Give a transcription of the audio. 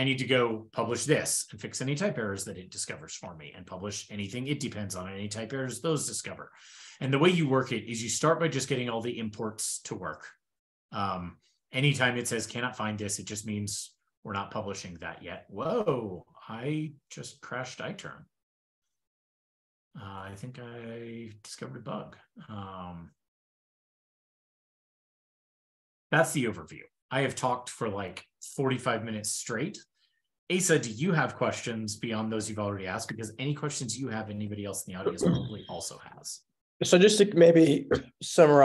I need to go publish this and fix any type errors that it discovers for me and publish anything it depends on, any type errors those discover. And the way you work it is you start by just getting all the imports to work. Anytime it says cannot find this, it just means we're not publishing that yet. Whoa, I just crashed iTerm. I think I discovered a bug. That's the overview. I have talked for like 45 minutes straight. Asa, do you have questions beyond those you've already asked? Because any questions you have, anybody else in the audience probably also has. So just to maybe summarize